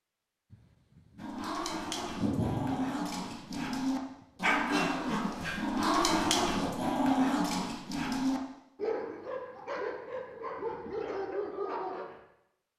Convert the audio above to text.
(no speech)